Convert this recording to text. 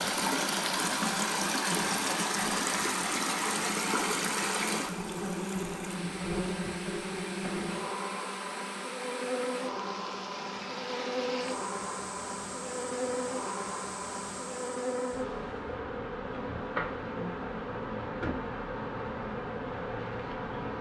(no speech)